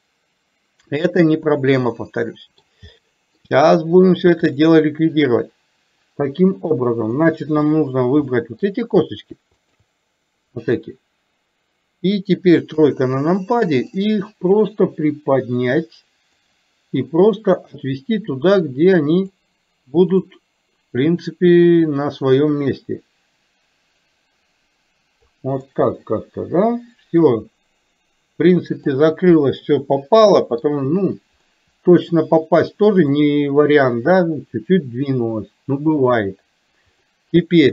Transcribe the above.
Это не проблема, повторюсь. Сейчас будем все это дело ликвидировать. Каким образом? Значит, нам нужно выбрать вот эти косточки. Вот эти. И теперь тройка на нампаде. Их просто приподнять. И просто отвести туда, где они будут, в принципе, на своем месте. Вот так как-то, да? Все. В принципе, закрылось, все попало. Потом, ну, точно попасть тоже не вариант, да? Чуть-чуть двинулось. Ну, бывает. Теперь